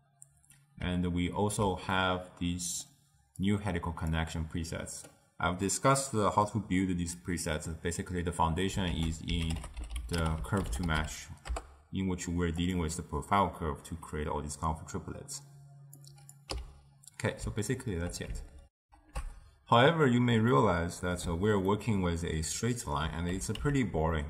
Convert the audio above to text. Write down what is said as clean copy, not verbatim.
And we also have these new helical connection presets. I've discussed how to build these presets. Basically, the foundation is in the curve to mesh, in which we're dealing with the profile curve to create all these conv triplets. Okay, so basically that's it. However, you may realize that we're working with a straight line and it's pretty boring.